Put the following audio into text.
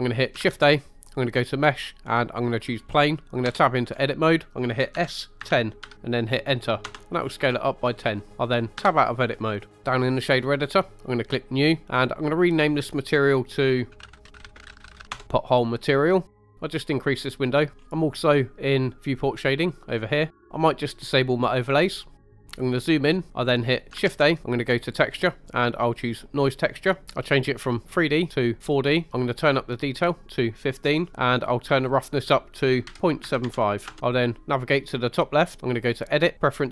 I'm going to hit Shift A. I'm going to go to Mesh and I'm going to choose Plane. I'm going to tab into Edit Mode. I'm going to hit S10 and then hit Enter. And that will scale it up by 10. I'll then tab out of Edit Mode. Down in the Shader Editor, I'm going to click New. And I'm going to rename this material to Pothole Material. I'll just increase this window. I'm also in Viewport Shading over here. I might just disable my overlays. I'm going to zoom in. I'll then hit Shift A. I'm going to go to Texture and I'll choose Noise Texture. I'll change it from 3D to 4D. I'm going to turn up the detail to 15 and I'll turn the roughness up to 0.75. I'll then navigate to the top left. I'm going to go to Edit, Preference